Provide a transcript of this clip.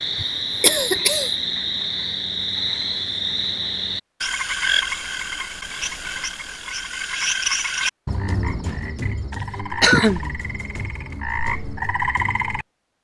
(no speech)